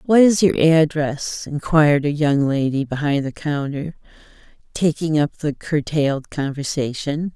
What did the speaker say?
"What is your address?" inquired a young lady behind the counter, taking up the curtailed conversation.